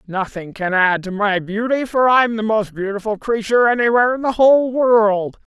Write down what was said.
Nothing can add to my beauty, for I'm the most beautiful creature anywhere in the whole world.